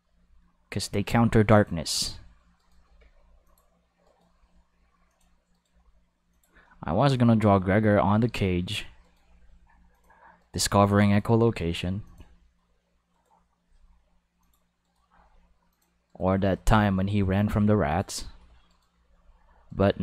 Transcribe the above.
because they counter darkness. I was gonna draw Gregor on the cage, discovering echolocation, or that time when he ran from the rats, but